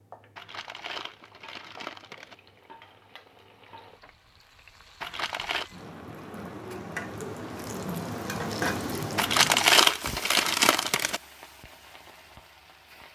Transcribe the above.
(no speech)